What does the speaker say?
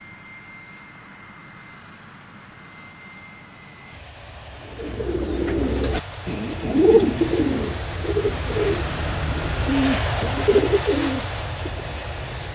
(no speech)